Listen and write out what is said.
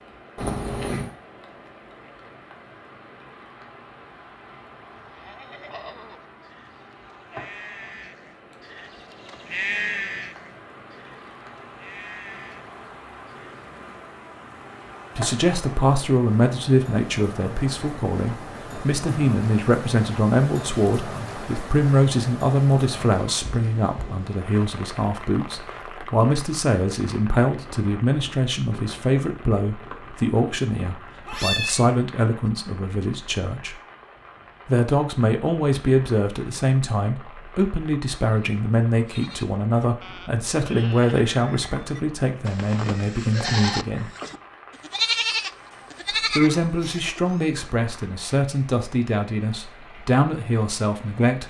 To suggest the pastoral and meditative nature of their peaceful calling, Mr. Heenan is represented on emerald sward, with primroses and other modest flowers springing up under the heels of his half-boots, while Mr. Sayers is impelled to the administration of his favourite blow, the auctioneer, by the silent eloquence of a village church. Their dogs may always be observed at the same time, openly disparaging the men they keep to one another, and settling where they shall respectively take their men when they begin to move again. The resemblance is strongly expressed in a certain dusty dowdiness, down-at-heel self-neglect,